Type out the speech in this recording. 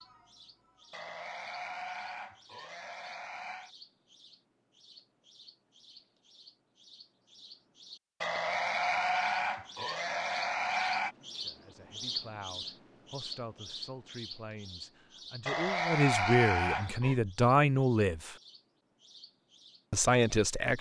As a heavy cloud, hostile to sultry plains, and to all that is weary and can neither die nor live. The scientist